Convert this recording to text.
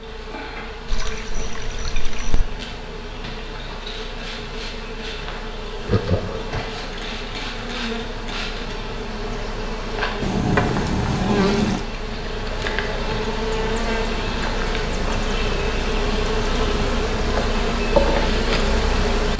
(no speech)